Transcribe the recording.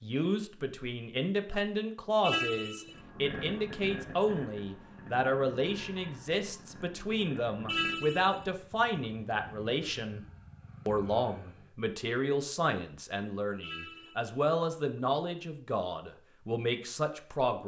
Used between independent clauses, it indicates only that a relation exists between them without defining that relation. For long, material science and learning, as well as the knowledge of God, will make such progress